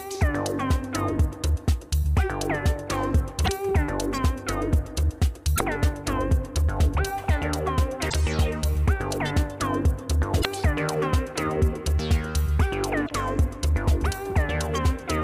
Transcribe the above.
(no speech)